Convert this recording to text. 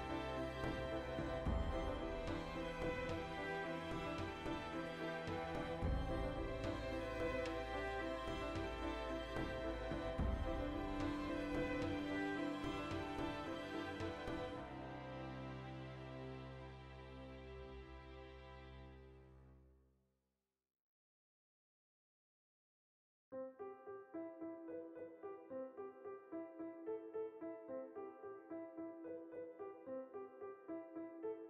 (no speech)